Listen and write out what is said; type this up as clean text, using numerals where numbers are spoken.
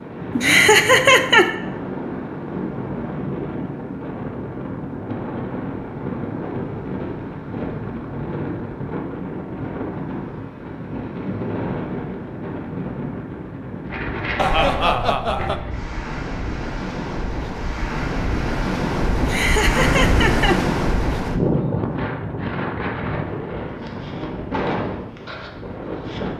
(no speech)